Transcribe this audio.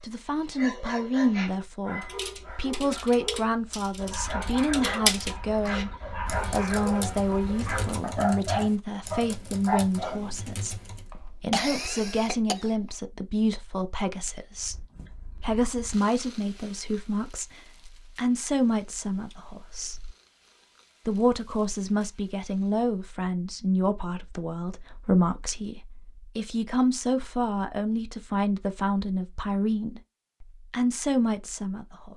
To the fountain of Pirene, therefore, people's great-grandfathers had been in the habit of going as long as they were youthful and retained their faith in winged horses, in hopes of getting a glimpse at the beautiful Pegasus. Pegasus might have made those hoof marks, and so might some other horse. The watercourses must be getting low, friends, in your part of the world, remarks he, if ye come so far only to find the fountain of Pirene, and so might some other horse.